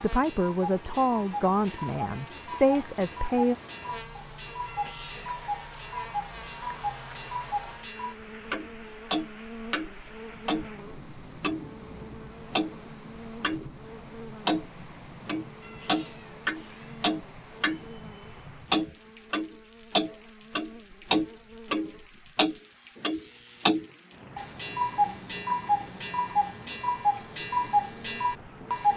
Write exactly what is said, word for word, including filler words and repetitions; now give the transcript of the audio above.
The piper was a tall, gaunt man, face as pale